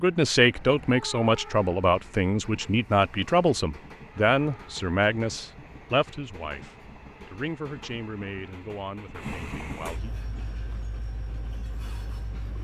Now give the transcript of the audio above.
goodness sake, don't make so much trouble about things which need not be troublesome." Then Sir Magnus left his wife to ring for her chambermaid and go on with her painting while he